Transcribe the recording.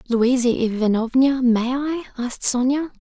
Louisa Ivanovna, may I? Asked Sonia.